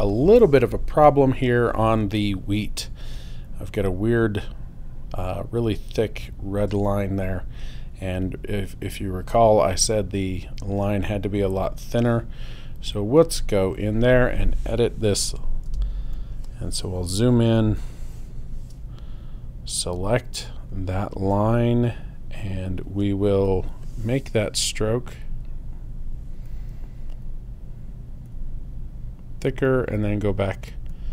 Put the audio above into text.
a little bit of a problem here on the wheat. I've got a weird, really thick red line there. And if you recall, I said the line had to be a lot thinner. So let's go in there and edit this. And so we'll zoom in, select that line, and we will make that stroke thicker and then go back